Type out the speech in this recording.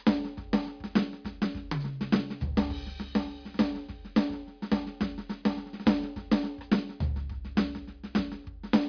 (no speech)